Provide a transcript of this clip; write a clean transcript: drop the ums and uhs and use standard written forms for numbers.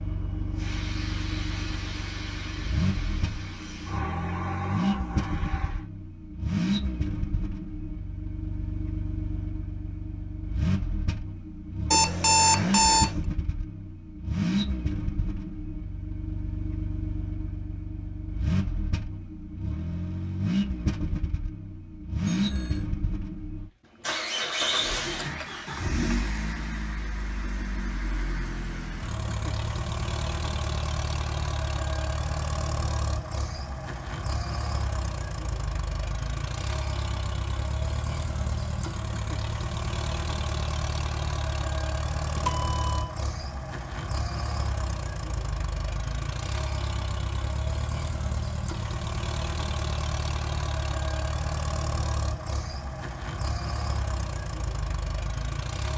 (no speech)